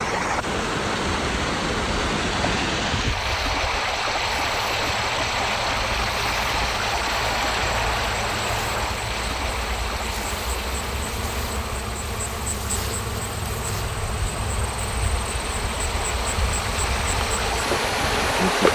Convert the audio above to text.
(no speech)